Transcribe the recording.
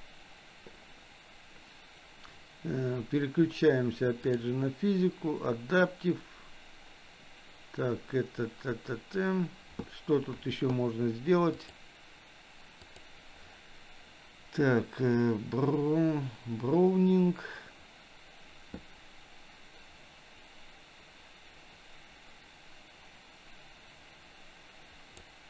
Переключаемся опять же на физику. Адаптив. Так, это что тут еще можно сделать? Так, броунинг.